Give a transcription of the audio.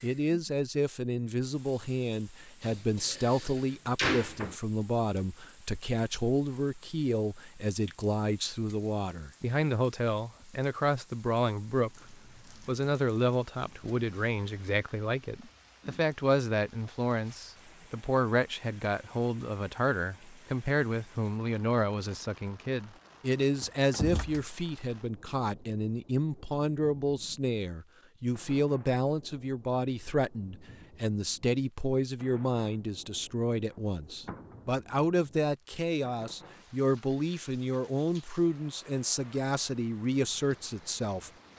It is as if an invisible hand had been stealthily uplifted from the bottom to catch hold of her keel as it glides through the water. Behind the hotel, and across the brawling brook, was another level-topped wooded range exactly like it. The fact was that in Florence, the poor wretch had got hold of a Tartar, compared with whom Leonora was a sucking kid. It is as if your feet had been caught in an imponderable snare. You feel the balance of your body threatened, and the steady poise of your mind is destroyed at once. But out of that chaos, your belief in your own prudence and sagacity reasserts itself.